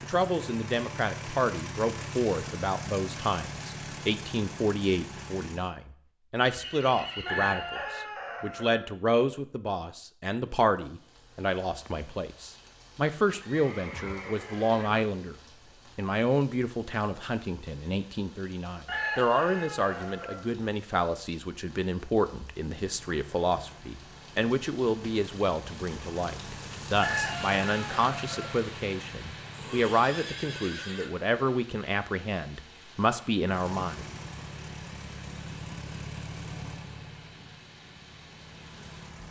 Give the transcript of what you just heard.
Troubles in the Democratic Party broke forth about those times, 1848-49, and I split off with the Radicals, which led to rows with the boss and the party, and I lost my place. My first real venture was the Long Islander, in my own beautiful town of Huntington in 1839. There are in this argument a good many fallacies which have been important in the history of philosophy, and which it will be as well to bring to light. Thus, by an unconscious equivocation, we arrive at the conclusion that whatever we can apprehend must be in our mind.